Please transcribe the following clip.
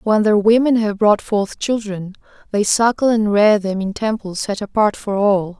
When their women have brought forth children, they suckle and rear them in temples set apart for all.